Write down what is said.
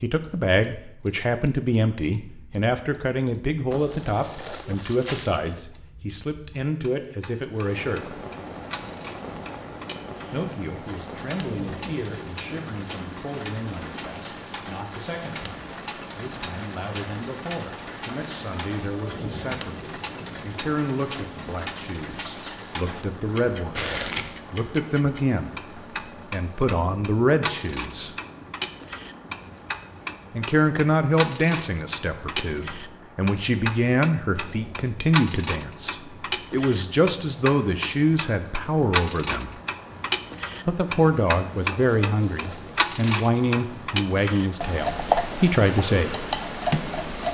He took the bag, which happened to be empty, and after cutting a big hole at the top and 2 at the sides, he slipped into it as if it were a shirt. Pinocchio, who was trembling in fear and shivering from the cold wind on his back, knocked the second time, this time louder than before. The next Sunday there was the sacrament, and Karen looked at the black shoes, looked at the red ones, looked at them again, and put on the red shoes. And Karen could not help dancing a step or 2, and when she began, her feet continued to dance. It was just as though the shoes had power over them. But the poor dog was very hungry, and whining and wagging his tail. He tried to say,